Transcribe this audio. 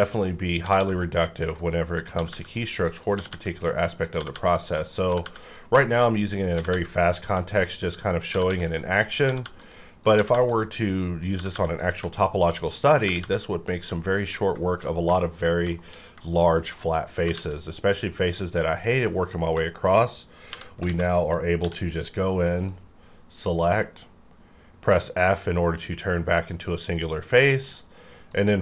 definitely be highly reductive whenever it comes to keystrokes for this particular aspect of the process. So right now I'm using it in a very fast context, just kind of showing it in action. But if I were to use this on an actual topological study, this would make some very short work of a lot of very large flat faces, especially faces that I hated working my way across. We now are able to just go in, select, press F in order to turn back into a singular face, and then